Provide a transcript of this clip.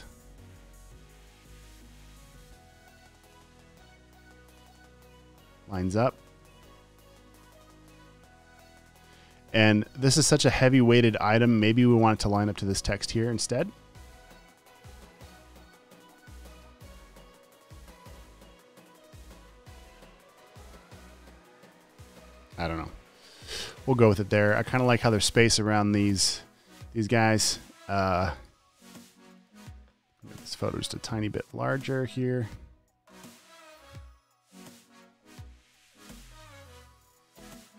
Lines up. And this is such a heavy weighted item. Maybe we want it to line up to this text here instead. I don't know. We'll go with it there. I kind of like how there's space around these guys. Make this photo just a tiny bit larger here.